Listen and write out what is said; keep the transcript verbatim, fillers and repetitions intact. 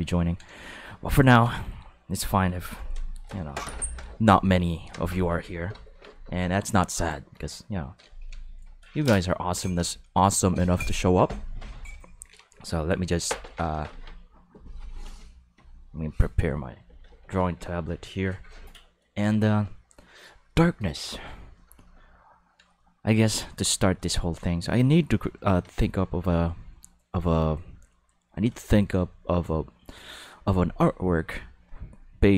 joining. Well, for now, it's fine if, you know, not many of you are here, and that's not sad because, you know, you guys are awesomeness, awesome enough to show up. So let me just uh, let me prepare my drawing tablet here, and uh, darkness. I guess to start this whole thing, so I need to uh, think up of a of a I need to think up of a of an artwork